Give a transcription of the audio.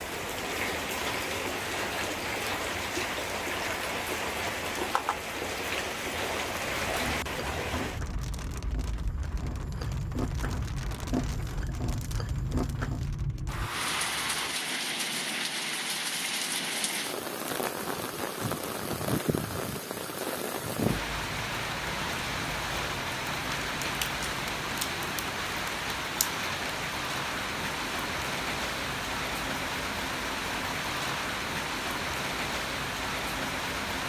(no speech)